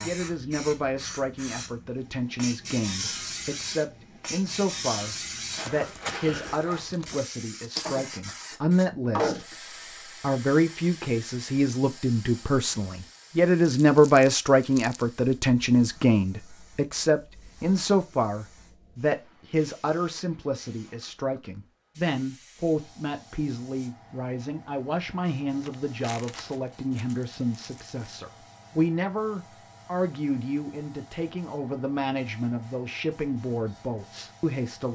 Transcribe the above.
Yet it is never by a striking effort that attention is gained, except insofar that his utter simplicity is striking. On that list are very few cases he has looked into personally. Yet it is never by a striking effort that attention is gained, except insofar that his utter simplicity is striking. Then, quoth Matt Peasley, rising, I wash my hands of the job of selecting Henderson's successor. We never argued you into taking over the management of those shipping board boats. Too hastily.